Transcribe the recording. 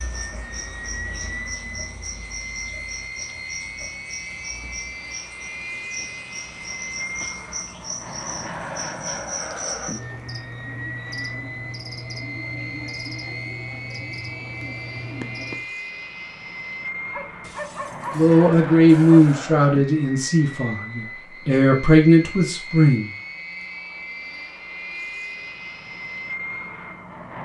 Lo, a grey moon shrouded in sea fog, air pregnant with spring.